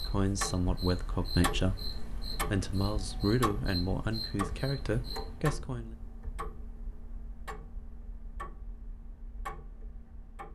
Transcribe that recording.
coins somewhat with Cognature, and to Miles' ruder and more uncouth character, Gascoigne.